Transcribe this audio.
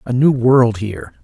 A new world here.